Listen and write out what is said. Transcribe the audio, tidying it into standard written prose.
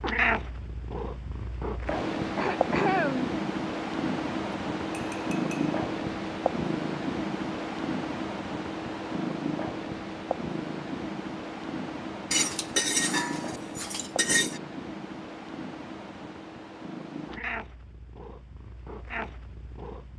(no speech)